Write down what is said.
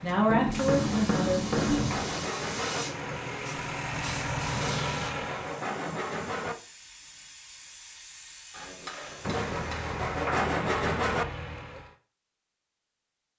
Now we're actually gonna cover cookies.